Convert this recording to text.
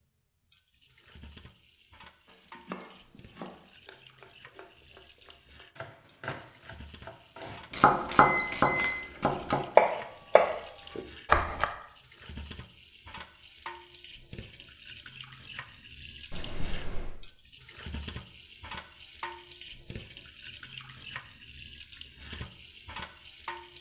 (no speech)